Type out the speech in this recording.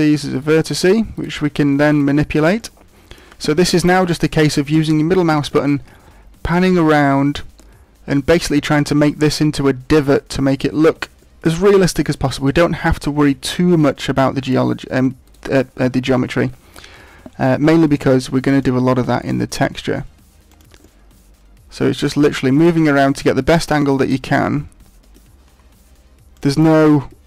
these vertices, which we can then manipulate. So this is now just a case of using your middle mouse button, panning around, and basically trying to make this into a divot to make it look as realistic as possible. We don't have to worry too much about the geometry, mainly because we're going to do a lot of that in the texture. So it's just literally moving around to get the best angle that you can. There's no